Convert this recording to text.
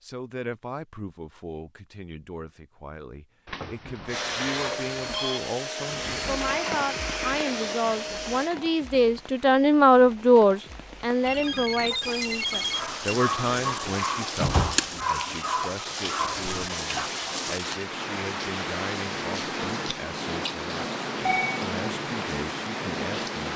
So that if I prove a fool, continued Dorothy quietly, it convicts you of being a fool also? For my part, I am resolved one of these days to turn him out of doors and let him provide for himself. There were times when she felt, as she expressed it to her mother, as if she had been dining off each essence of it. The last 2 days she had been asking